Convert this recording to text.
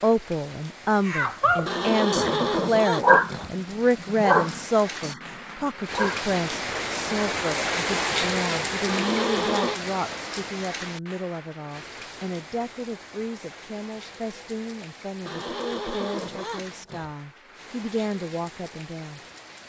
opal and umber and amber and claret and brick red and sulphur, cockatoo crest, sulphur, against brown, with a needle-like rock sticking up in the middle of it all, and a decorative frieze of camels festooned in front of the pure, pale turquoise sky. He began to walk up and down.